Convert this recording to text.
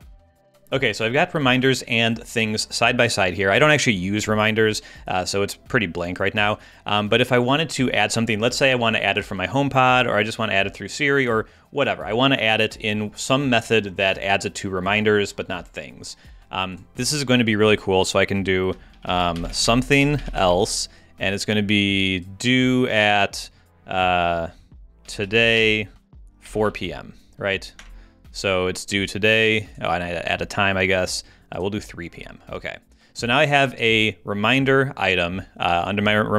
Okay, so I've got reminders and things side by side here. I don't actually use reminders, so it's pretty blank right now. But if I wanted to add something, let's say I want to add it from my HomePod, or I just want to add it through Siri, or whatever. I want to add it in some method that adds it to reminders, but not things. This is going to be really cool, so I can do something else, and it's going to be due at today, 4 p.m., right? So it's due today, and at a time, I guess. We'll do 3 p.m. Okay. So now I have a reminder item under my